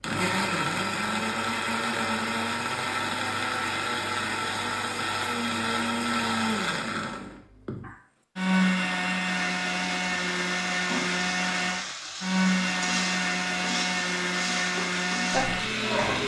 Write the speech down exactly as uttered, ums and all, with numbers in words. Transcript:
(no speech)